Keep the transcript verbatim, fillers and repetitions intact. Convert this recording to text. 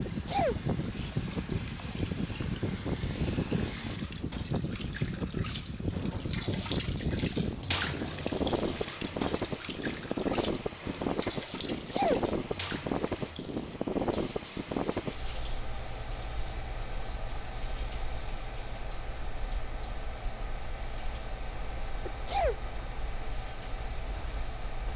(no speech)